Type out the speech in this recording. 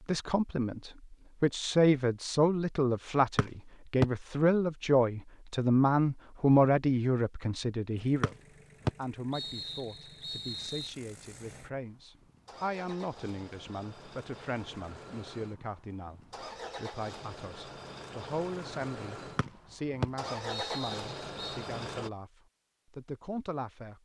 This compliment, which savoured so little of flattery, gave a thrill of joy to the man whom already Europe considered a hero, and who might be thought to be satiated with praise. "I am not an Englishman, but a Frenchman, Monsieur le Cardinal," replied Athos. The whole assembly, seeing Mazarin smile, began to laugh. That the Comte de la Fère